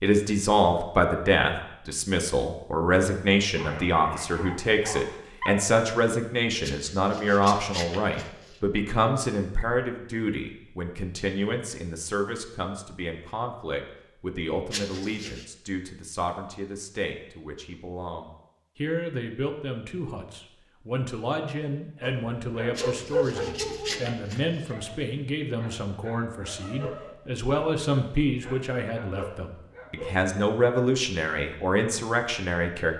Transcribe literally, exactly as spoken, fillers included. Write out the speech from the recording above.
It is dissolved by the death, dismissal, or resignation of the officer who takes it, and such resignation is not a mere optional right, but becomes an imperative duty when continuance in the service comes to be in conflict with the ultimate allegiance due to the sovereignty of the state to which he belonged. Here they built them two huts, one to lodge in and one to lay up their stores in, and the men from Spain gave them some corn for seed, as well as some peas which I had left them. It has no revolutionary or insurrectionary characteristics.